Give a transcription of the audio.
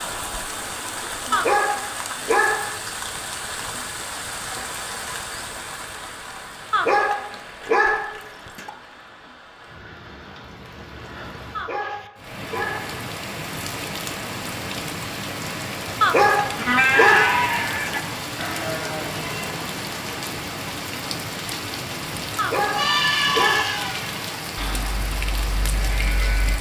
(no speech)